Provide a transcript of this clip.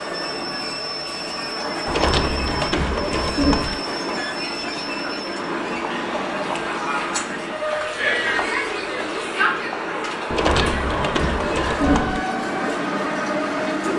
(no speech)